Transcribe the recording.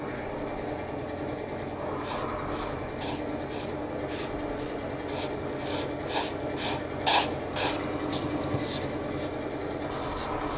(no speech)